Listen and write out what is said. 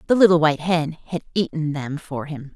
The little white hen had eaten them for him.